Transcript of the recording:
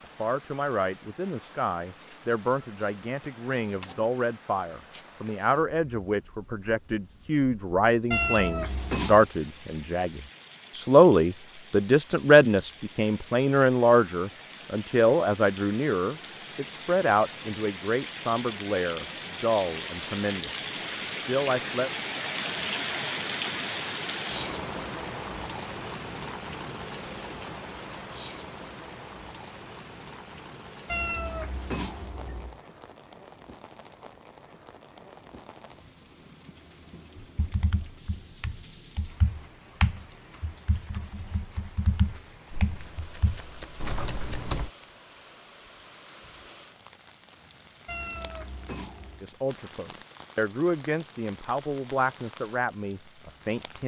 Far to my right, within the sky, there burnt a gigantic ring of dull red fire, from the outer edge of which were projected huge writhing flames, darted and jagged. Slowly, the distant redness became plainer and larger, until, as I drew nearer, it spread out into a great somber glare, dull and tremendous. Still I slept. Ultraphone. There grew against the impalpable blackness that wrapped me a faint